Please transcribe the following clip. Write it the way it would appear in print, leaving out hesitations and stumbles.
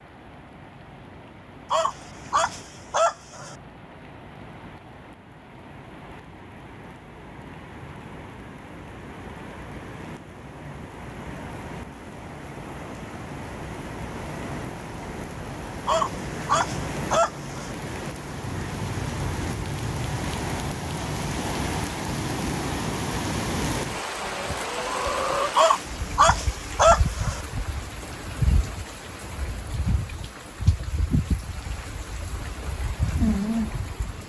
(no speech)